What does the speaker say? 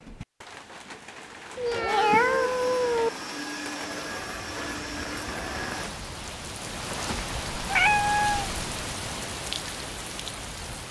(no speech)